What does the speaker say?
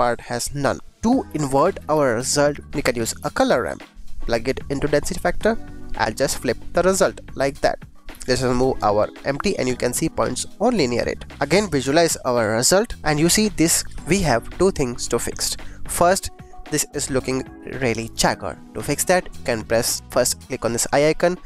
part has none. To invert our result, we can use a color ramp. Plug it into density factor and just flip the result like that. Let's remove our empty and you can see points only near it. Again visualize our result and you see this, we have two things to fix. First, this is looking really jagged. To fix that, you can press first click on this eye icon